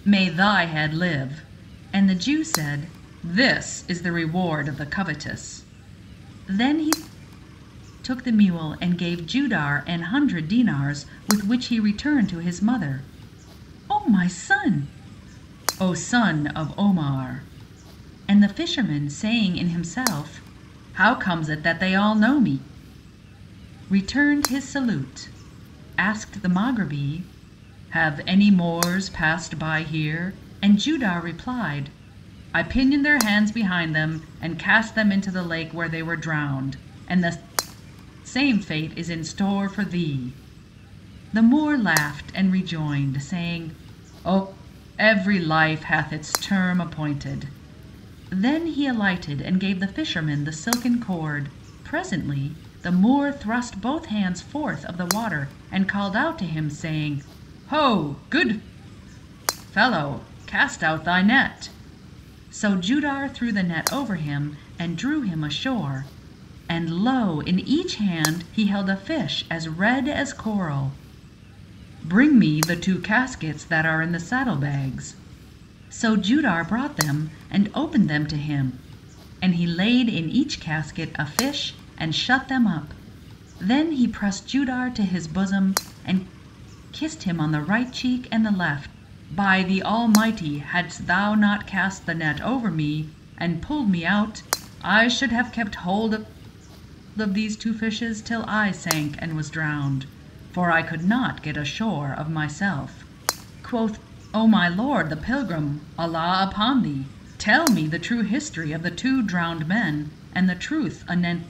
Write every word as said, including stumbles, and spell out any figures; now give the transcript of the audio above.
May thy head live. And the Jew said, This is the reward of the covetous. Then he took the mule and gave Judar an hundred dinars, with which he returned to his mother. O my son! O son of Omar! And the fisherman, saying in himself, How comes it that they all know me? Returned his salute. Asked the Maghrebi, Have any Moors passed by here? And Judar replied, I pinioned their hands behind them and cast them into the lake where they were drowned, and the same fate is in store for thee. The Moor laughed and rejoined, saying, Oh, every life hath its term appointed. Then he alighted and gave the fisherman the silken cord. Presently the Moor thrust both hands forth of the water and called out to him, saying, Ho, good fellow, cast out thy net. So Judar threw the net over him and drew him ashore. And lo, in each hand he held a fish as red as coral. Bring me the two caskets that are in the saddlebags. So Judar brought them and opened them to him. And he laid in each casket a fish and shut them up. Then he pressed Judar to his bosom and kissed him on the right cheek and the left. By the Almighty, hadst thou not cast the net over me and pulled me out, I should have kept hold of, of these two fishes till I sank and was drowned, for I could not get ashore of myself. Quoth, O my lord the pilgrim, Allah upon thee, tell me the true history of the two drowned men, and the truth anent